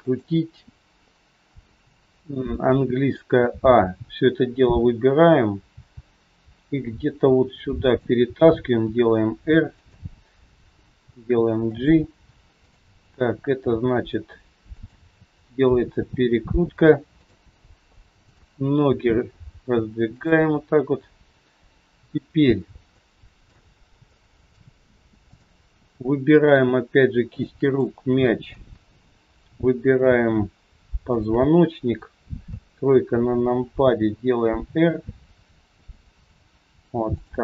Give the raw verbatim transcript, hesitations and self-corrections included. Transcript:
крутить английское А. Все это дело выбираем. И где-то вот сюда перетаскиваем, делаем R, делаем G. Так, это значит делается перекрутка. Ноги раздвигаем вот так вот. Теперь выбираем опять же кисти рук, мяч. Выбираем позвоночник. Тройка на нампаде, делаем R. Вот так.